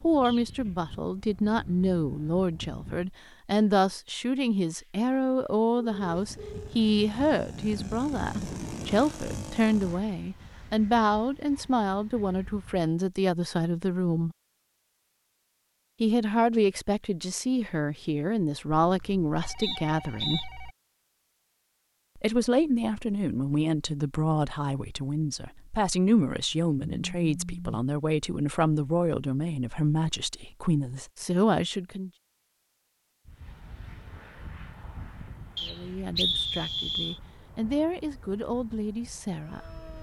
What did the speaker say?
Poor Mr. Buttle did not know Lord Chelford, and thus shooting his arrow o'er the house, he hurt his brother. Chelford turned away, and bowed and smiled to one or two friends at the other side of the room. He had hardly expected to see her here in this rollicking rustic gathering. It was late in the afternoon when we entered the broad highway to Windsor, passing numerous yeomen and tradespeople on their way to and from the royal domain of Her Majesty, Queen of the... So I should and abstractedly, and there is good old Lady Sarah,